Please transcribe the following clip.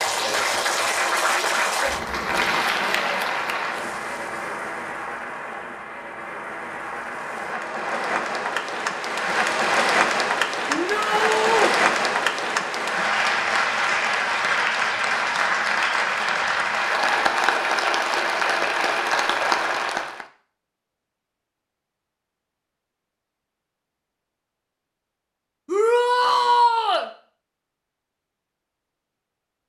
(no speech)